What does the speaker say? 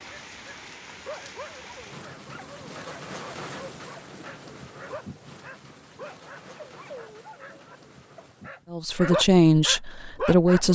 For the change that awaits us